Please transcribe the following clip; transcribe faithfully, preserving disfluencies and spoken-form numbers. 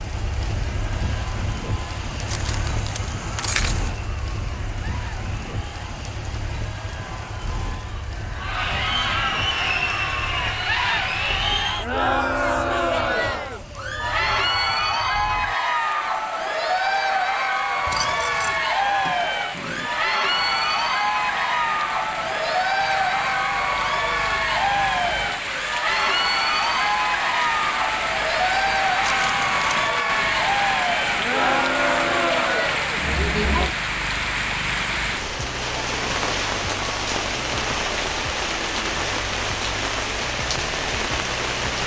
(no speech)